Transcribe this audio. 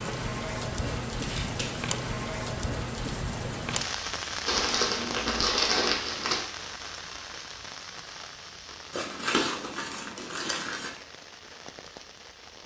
(no speech)